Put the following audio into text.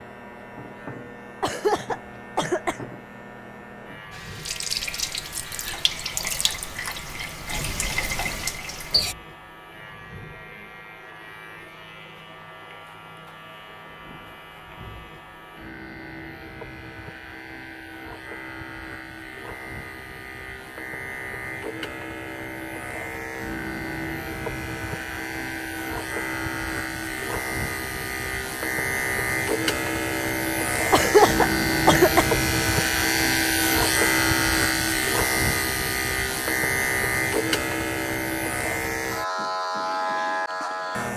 (no speech)